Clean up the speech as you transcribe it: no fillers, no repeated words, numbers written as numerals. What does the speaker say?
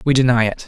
We deny it.